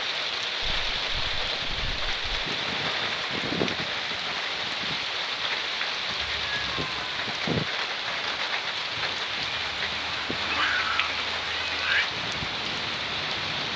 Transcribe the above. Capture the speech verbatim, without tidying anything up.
(no speech)